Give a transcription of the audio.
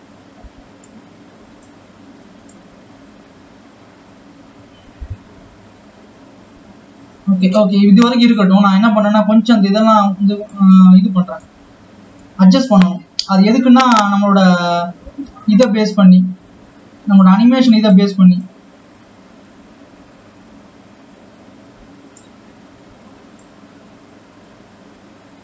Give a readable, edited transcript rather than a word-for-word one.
Okay இது வரைக்கும் இருக்கட்டும். நான் என்ன பண்ணேன்னா கொஞ்சம் அந்த இதெல்லாம் வந்து இது பண்ணுறேன், அட்ஜஸ்ட் பண்ணணும். அது எதுக்குன்னா நம்மளோட இதை பேஸ் பண்ணி, நம்மளோட அனிமேஷன் இதை பேஸ் பண்ணி.